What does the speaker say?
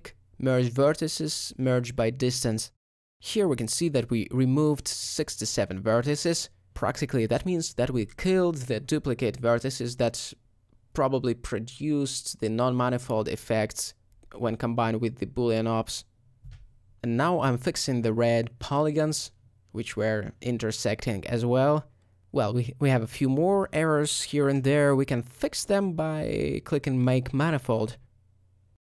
merge vertices, merge by distance. Here we can see that we removed 67 vertices. Practically, that means that we killed the duplicate vertices that probably produced the non-manifold effects when combined with the Boolean ops. And now I'm fixing the red polygons, which were intersecting as well. Well, we have a few more errors here and there. We can fix them by clicking Make Manifold.